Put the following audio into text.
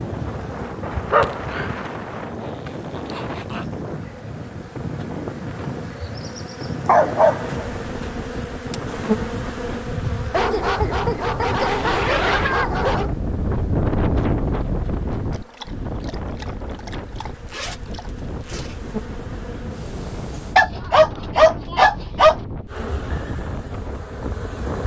(no speech)